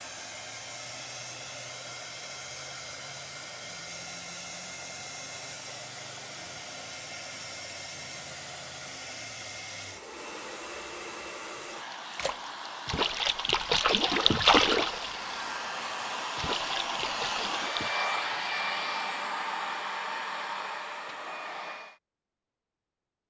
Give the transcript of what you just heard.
(no speech)